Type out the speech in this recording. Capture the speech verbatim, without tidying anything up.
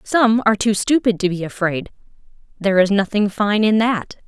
Some are too stupid to be afraid. There is nothing fine in that.